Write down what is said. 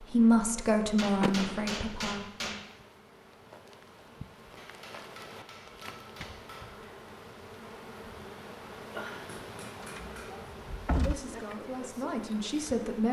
He must go tomorrow, I'm afraid, Papa. This is gone last night, and she said that Mary